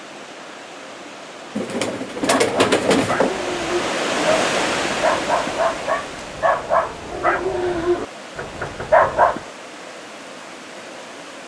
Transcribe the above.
(no speech)